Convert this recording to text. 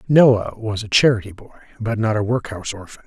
Noah was a charity boy, but not a workhouse orphan.